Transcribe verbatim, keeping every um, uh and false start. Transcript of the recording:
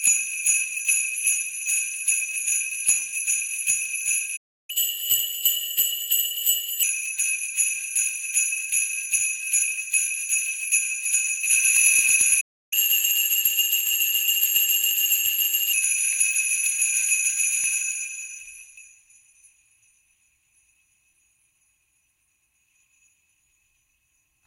(no speech)